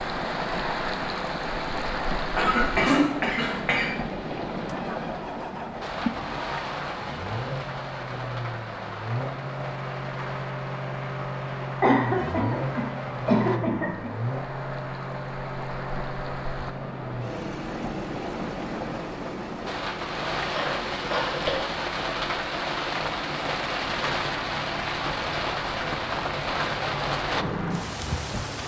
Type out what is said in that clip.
(no speech)